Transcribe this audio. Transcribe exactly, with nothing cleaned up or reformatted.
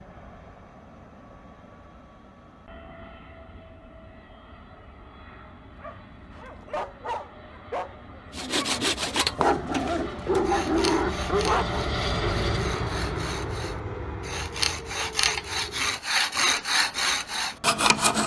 (no speech)